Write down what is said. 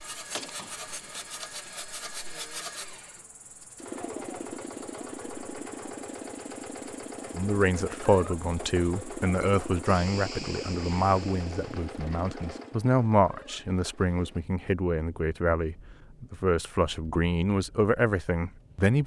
The rains that followed were gone too, and the earth was drying rapidly under the mild winds that blew from the mountains. It was now March, and the spring was making headway in the Great Valley. The first flush of green was over everything. Then he